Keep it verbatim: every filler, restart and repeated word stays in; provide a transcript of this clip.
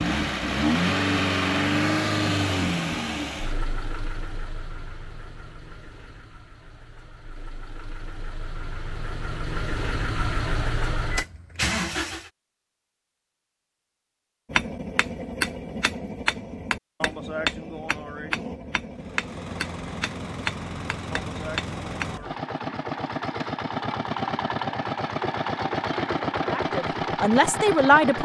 Compass action going already. Compass action. Unless they relied upon